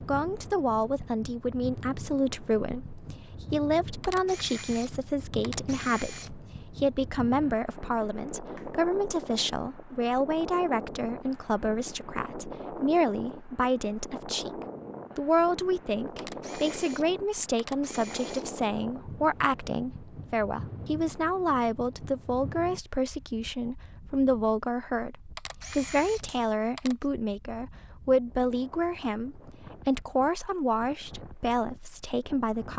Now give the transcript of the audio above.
Going to the wall with Undie would mean absolute ruin. He lived but on the cheekiness of his gait and habit. He had become Member of Parliament, government official, railway director, and club aristocrat, merely by dint of cheek. The world, we think, makes a great mistake on the subject of saying, or acting, farewell. He was now liable to the vulgarest persecution from the vulgar herd. His very tailor and bootmaker would beleaguer him, and coarse unwashed bailiffs take him by the collar.